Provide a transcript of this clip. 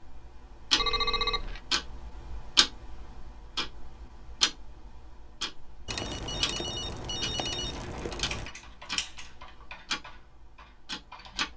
(no speech)